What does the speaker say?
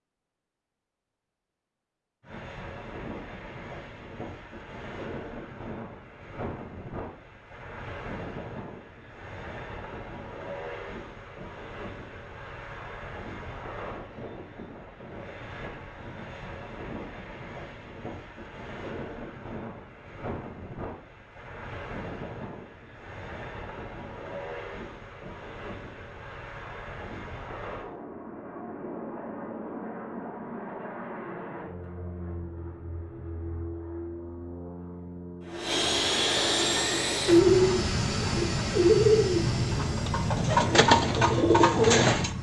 (no speech)